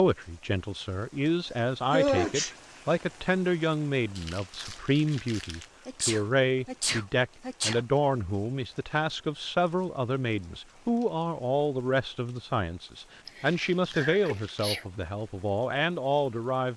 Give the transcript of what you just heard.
Poetry, gentle sir, is, as I take it, like a tender young maiden of supreme beauty, to array, bedeck, and adorn whom is the task of several other maidens, who are all the rest of the sciences, and she must avail herself of the help of all, and all derive